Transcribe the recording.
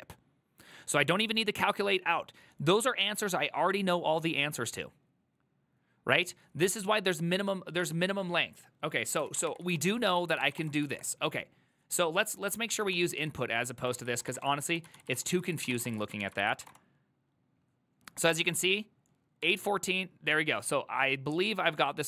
So I don't even need to calculate out. Those are answers I already know all the answers to, right? This is why there's minimum length. Okay, so we do know that I can do this. Okay, so let's make sure we use input as opposed to this, because honestly, it's too confusing looking at that. So as you can see, 814, there we go. So I believe I've got this